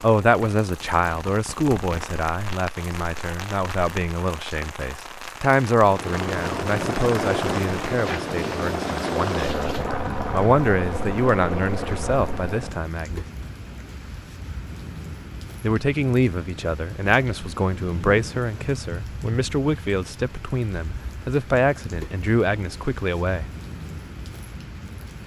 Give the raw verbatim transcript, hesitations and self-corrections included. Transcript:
"Oh, that was as a child, or a schoolboy," said I, laughing in my turn, not without being a little shamefaced. "Times are altering now, and I suppose I shall be in a terrible state of earnestness one day or other. My wonder is that you are not in earnest yourself by this time, Agnes." They were taking leave of each other, and Agnes was going to embrace her and kiss her, when Mister Wickfield stepped between them, as if by accident, and drew Agnes quickly away.